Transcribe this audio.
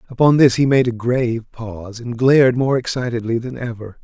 Upon this he made a grave pause, and glared more excitedly than ever.